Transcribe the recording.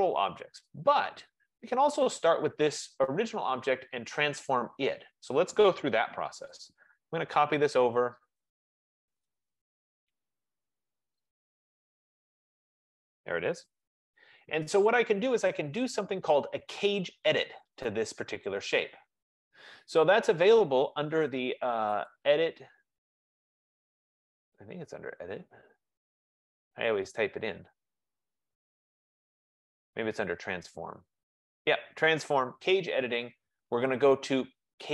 objects. But we can also start with this original object and transform it. So let's go through that process. I'm going to copy this over. There it is. And so what I can do is I can do something called a cage edit to this particular shape. So that's available under the edit. I think it's under edit. I always type it in. Maybe it's under transform. Yeah, transform, cage editing. We're going to go to